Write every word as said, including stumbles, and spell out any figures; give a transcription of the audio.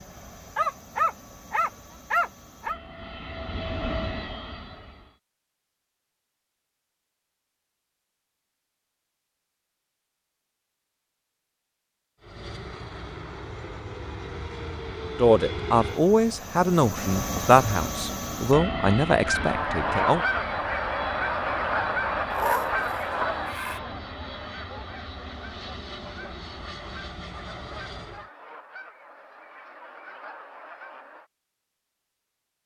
Audit. I've always had a notion of that house, although I never expected to own.